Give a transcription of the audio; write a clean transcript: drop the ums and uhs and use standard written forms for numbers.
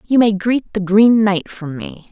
You may greet the Green Knight from me.